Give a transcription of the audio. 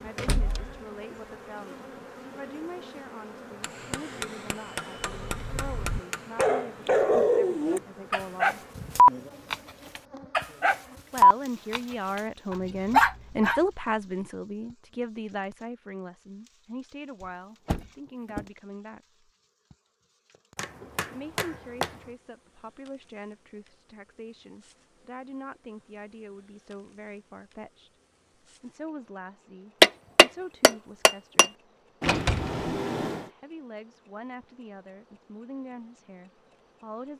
My business is to relate what befell me. If I do my share honestly, then the duty will not, I believe, quarrel with me, not only if it everything as I go along. Well, and here ye are at home again, and Philip has been, Sylvie, to give thee thy ciphering lesson, and he stayed a while, thinking thou'd be coming back. It makes me curious to trace up the popular strand of truth to taxation, but I do not think the idea would be so very far-fetched. And so was Lassie, and so too was Kester. His heavy legs, one after the other, and smoothing down his hair, followed his